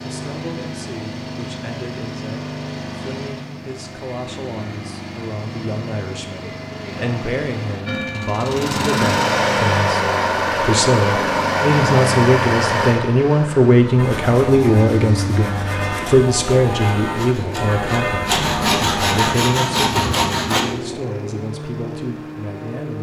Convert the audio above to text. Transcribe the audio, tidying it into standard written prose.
stumbled and sea, which ended in Zed flinging his colossal arms around the young Irishman and bearing him bodily to the bed. Priscilla, it is not so wicked as to thank anyone for waging a cowardly war against the good, for disparaging the able or accomplished, for fabricating and circulating stories against people too magnanimous